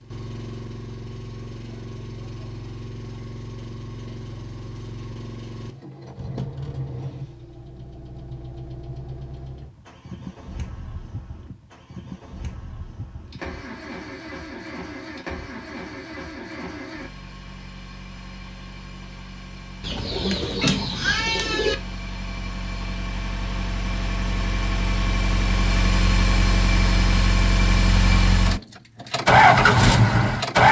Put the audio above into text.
(no speech)